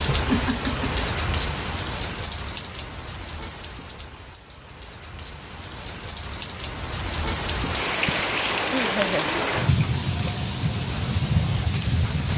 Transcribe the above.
(no speech)